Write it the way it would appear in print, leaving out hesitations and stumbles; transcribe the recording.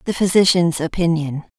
The physician's opinion.